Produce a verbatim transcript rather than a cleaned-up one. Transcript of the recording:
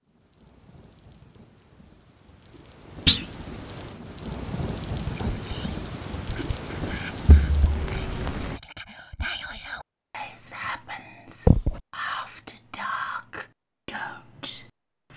This happens after dark. Don't